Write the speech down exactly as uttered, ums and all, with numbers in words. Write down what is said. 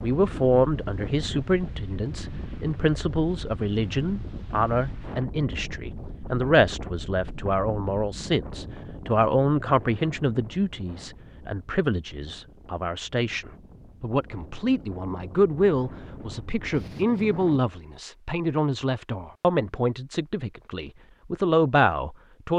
We were formed under his superintendence in principles of religion, honor, and industry, and the rest was left to our own moral sense, to our own comprehension of the duties and privileges of our station. But what completely won my goodwill was a picture of enviable loveliness painted on his left arm, and pointed significantly, with a low bow, toward